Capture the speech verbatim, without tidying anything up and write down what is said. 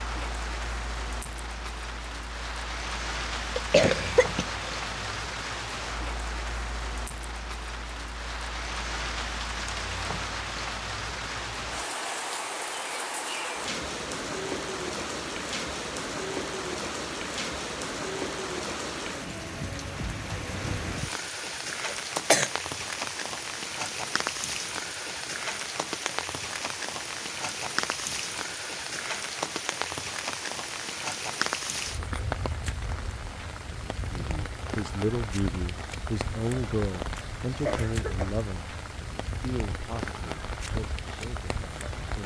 His little beauty, his own girl, entertained and loving, being possible, was changing.